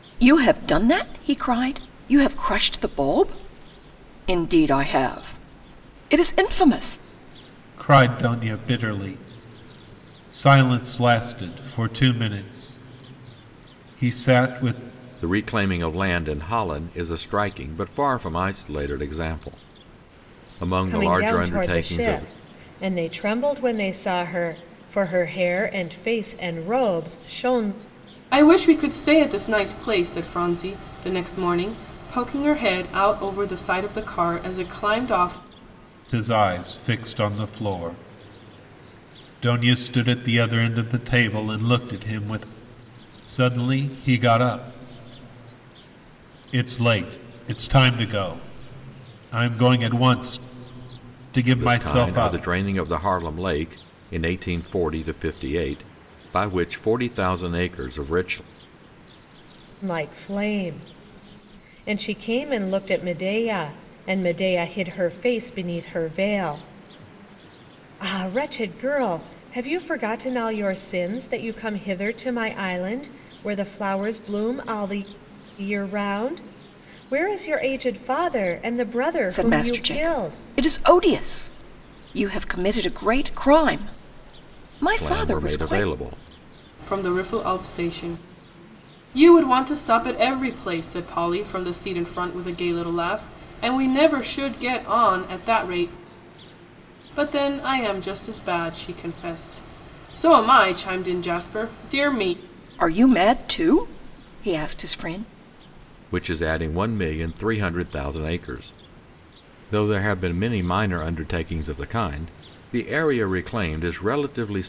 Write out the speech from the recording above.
"You have done that?" he cried. "You have crushed the bulb?" "Indeed I have." "It is infamous!" cried Doña bitterly. Silence lasted for 2 minutes. He sat with... The reclaiming of land in Holland is a striking but far from isolated example. Among the larger undertakings of... And they trembled when they saw her, for her hair and face and robes shone... "I wish we could stay at this nice place," said Phronsie the next morning, poking her head out over the side of the car as it climbed off. His eyes fixed on the floor. Doña stood at the other end of the table and looked at him with... Suddenly he got up. "It's late. It's time to go. I'm going at once to give myself up." The draining of the Haarlem Lake in 1840 to 58, by which 40,000 acres of rich... Like flame. And she came and looked at Medea, and Medea hid her face beneath her veil. "Ah, wretched girl, have you forgotten all your sins that you come hither to my island, where the flowers bloom all the year round? Where is your aged father and the brother whom you killed?" "It is odious. You have committed a great crime. My father was quite..." available. From the Riffel-Alp station. "You would want to stop at every place," said Polly from the seat in front with a gay little laugh, "and we never should get on at that rate." "But then I am just as bad," she confessed. "So am I," chimed in Jasper. "Dear me." "Are you mad too?" he asked his friend. Which is adding 1,300,000 acres. Though there have been many minor undertakings of the kind, the area reclaimed is relatively